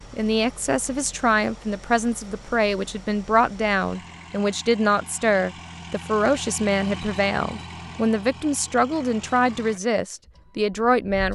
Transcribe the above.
In the excess of his triumph in the presence of the prey which had been brought down, and which did not stir, the ferocious man had prevailed. When the victim struggled and tried to resist, the adroit man